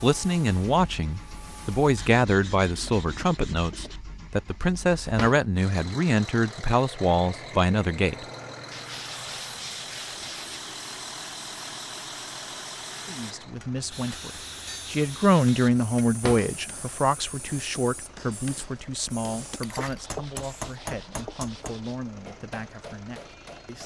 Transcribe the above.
Listening and watching, the boys gathered by the silver trumpet notes that the princess and her retinue had re-entered the palace walls by another gate. Pleased with Miss Wentworth. She had grown during the homeward voyage. Her frocks were too short, her boots were too small, her bonnets tumbled off her head and hung forlornly at the back of her neck.